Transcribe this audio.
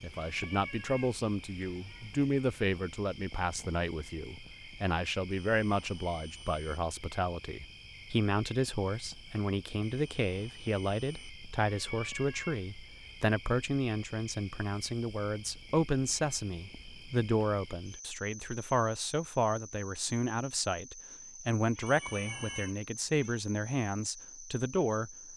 If I should not be troublesome to you, do me the favor to let me pass the night with you, and I shall be very much obliged by your hospitality." He mounted his horse, and when he came to the cave, he alighted, tied his horse to a tree, then approaching the entrance and pronouncing the words, "Open, Sesame," the door opened, strayed through the forest so far that they were soon out of sight, and went directly, with their naked sabers in their hands, to the door,